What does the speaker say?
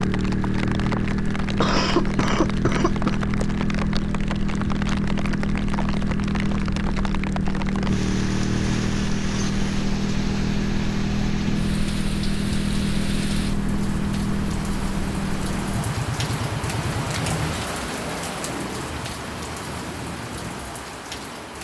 (no speech)